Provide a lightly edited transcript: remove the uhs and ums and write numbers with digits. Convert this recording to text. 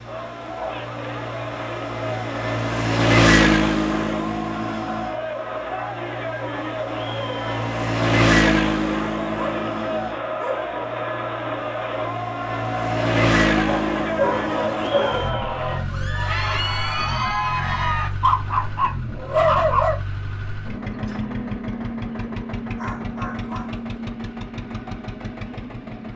(no speech)